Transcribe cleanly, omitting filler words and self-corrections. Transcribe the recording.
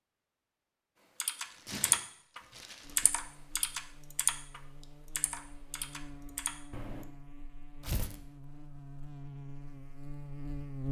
(no speech)